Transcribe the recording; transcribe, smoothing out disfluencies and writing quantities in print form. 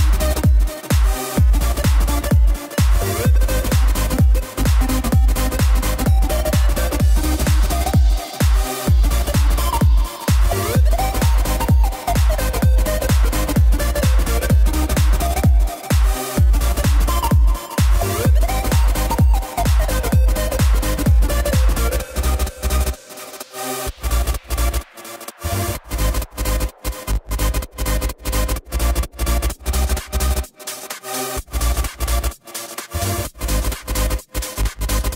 (no speech)